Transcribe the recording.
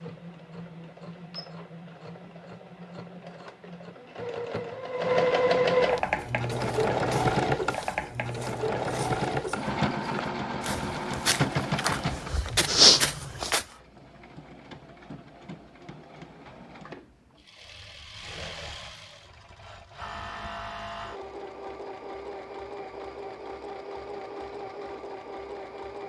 (no speech)